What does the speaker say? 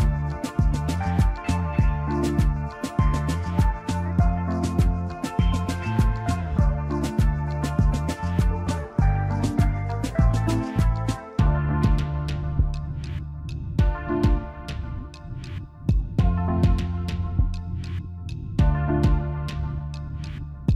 (no speech)